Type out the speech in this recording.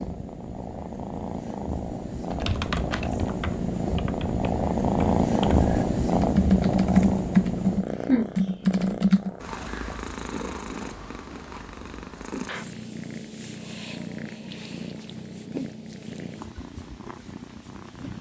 (no speech)